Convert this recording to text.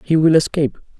he will escape.